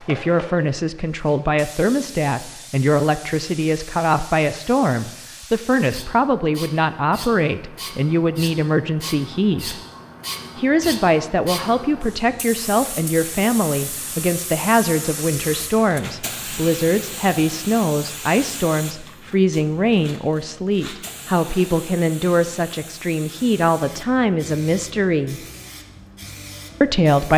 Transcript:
If your furnace is controlled by a thermostat and your electricity is cut off by a storm, the furnace probably would not operate and you would need emergency heat. Here is advice that will help you protect yourself and your family against the hazards of winter storms, blizzards, heavy snows, ice storms, freezing rain, or sleet. How people can endure such extreme heat all the time is a mystery. Curtailed by